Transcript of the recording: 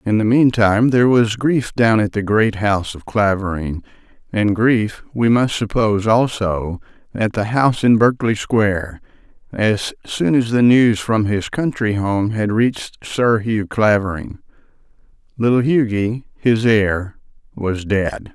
In the meantime, there was grief down at the great house of Clavering, and grief, we must suppose also, at the house in Berkeley Square, as soon as the news from his country home had reached Sir Hugh Clavering. Little Hughie, his heir, was dead.